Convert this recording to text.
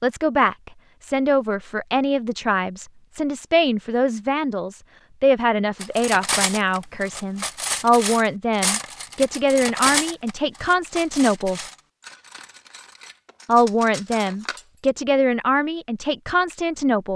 Let's go back. Send over for any of the tribes. Send to Spain for those vandals. They have had enough of Adolf by now, curse him. I'll warrant them. Get together an army and take Constantinople. I'll warrant them. Get together an army and take Constantinople.